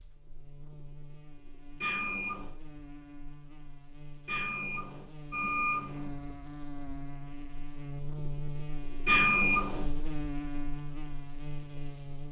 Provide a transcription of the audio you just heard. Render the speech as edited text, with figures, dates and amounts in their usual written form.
(no speech)